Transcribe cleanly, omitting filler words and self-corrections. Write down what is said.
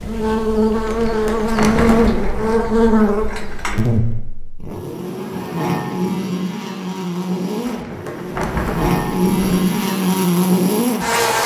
(no speech)